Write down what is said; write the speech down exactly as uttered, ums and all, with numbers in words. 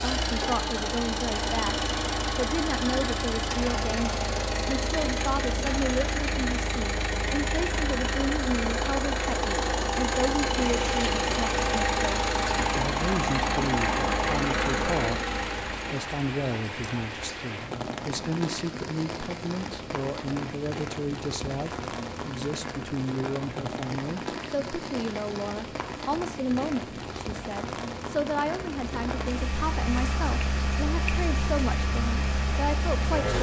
often fought for his own brother's back, but did not know that there was real danger. And still the father suddenly lifted from his seat, and placing her between his knees, held her tightly, as though he feared she would be snatched from his grasp. I have reason to believe that Palmerston Park was found well with His Majesty. Does any secret repugnance or any hereditary dislike exist between you and her family? So quickly, you know, Laura, almost in a moment, she said, so that I only had time to think of papa and myself, and I have cared so much for him, that I felt quite sure